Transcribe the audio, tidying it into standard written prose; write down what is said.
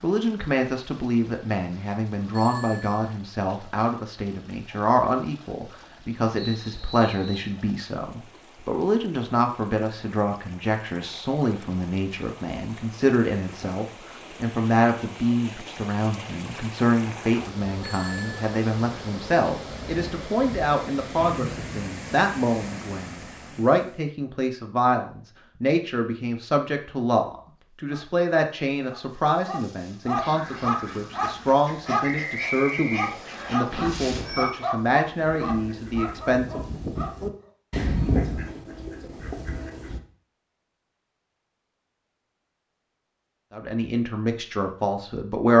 Religion commands us to believe that men, having been drawn by God himself out of a state of nature, are unequal, because it is his pleasure they should be so. But religion does not forbid us to draw conjectures solely from the nature of man, considered in itself, and from that of the beings which surround him, concerning the fate of mankind, had they been left to themselves. It is to point out in the progress of things that moment when, right taking place of violence, nature became subject to law, to display that chain of surprising events, in consequence of which the strong submitted to serve the weak, and the people to purchase imaginary ease at the expense of without any intermixture of falsehood, but where